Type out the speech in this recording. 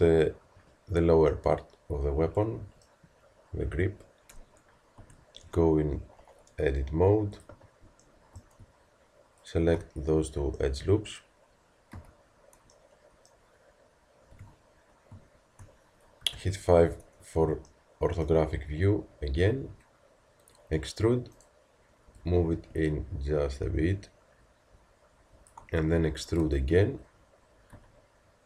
the lower part of the weapon, the grip, go in edit mode, select those two edge loops, hit 5 for orthographic view again, extrude, move it in just a bit, and then extrude again,